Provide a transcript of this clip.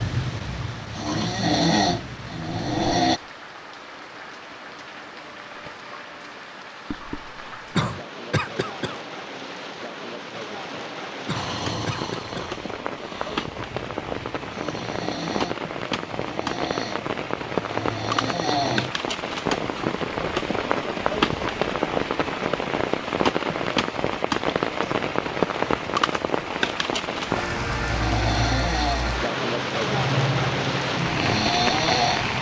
(no speech)